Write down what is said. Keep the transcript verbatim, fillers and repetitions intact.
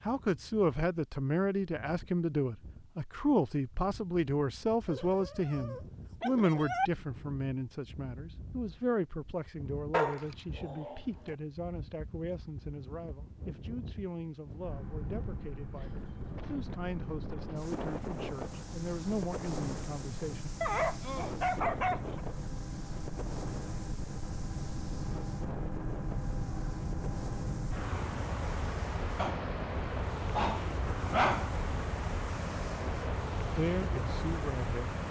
How could Sue have had the temerity to ask him to do it? A cruelty possibly to herself as well as to him. Women were different from men in such matters. It was very perplexing to her lover that she should be piqued at his honest acquiescence in his rival. If Jude's feelings of love were deprecated by her, Sue's kind hostess now returned from church, and there was no more intimate conversation. There is Sue Bradhead.